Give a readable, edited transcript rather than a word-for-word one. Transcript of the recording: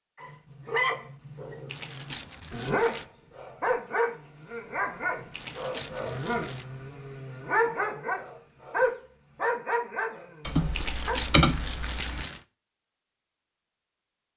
(no speech)